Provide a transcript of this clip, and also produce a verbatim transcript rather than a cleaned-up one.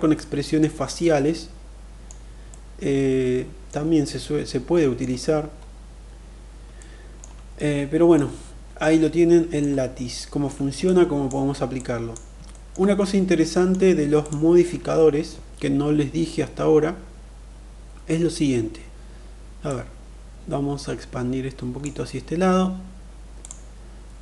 con expresiones faciales eh, también se, se puede utilizar, eh, pero bueno, ahí lo tienen el látiz, cómo funciona, cómo podemos aplicarlo. Una cosa interesante de los modificadores que no les dije hasta ahora es lo siguiente. A ver, vamos a expandir esto un poquito hacia este lado.